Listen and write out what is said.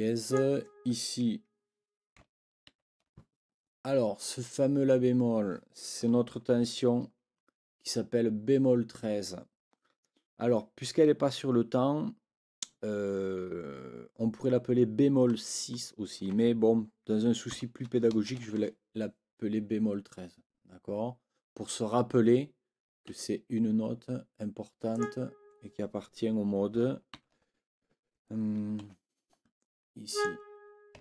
dièse, ici. Alors, ce fameux La bémol, c'est notre tension qui s'appelle bémol 13. Alors, puisqu'elle n'est pas sur le temps, on pourrait l'appeler bémol 6 aussi. Mais bon, dans un souci plus pédagogique, je vais l'appeler bémol 13. D'accord? Pour se rappeler que c'est une note importante et qui appartient au mode ici.